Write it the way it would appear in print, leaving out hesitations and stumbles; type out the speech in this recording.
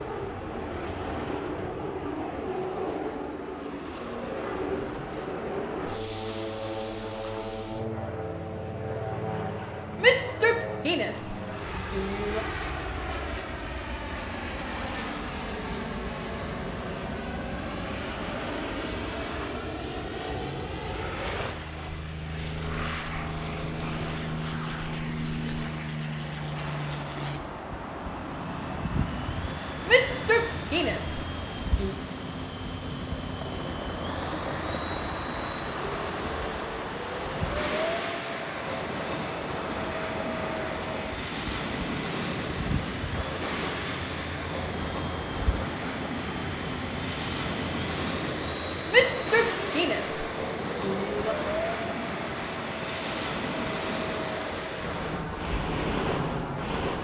Mr. Penis. Mr. Penis. Mr. Penis.